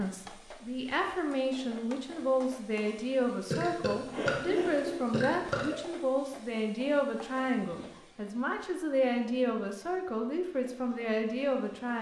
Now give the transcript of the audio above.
The affirmation which involves the idea of a circle differs from that which involves the idea of a triangle, as much as the idea of a circle differs from the idea of a triangle.